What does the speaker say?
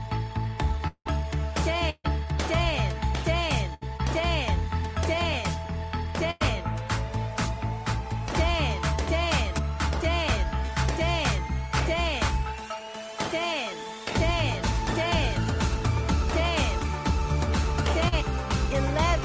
(no speech)